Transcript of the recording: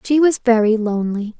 She was very lonely.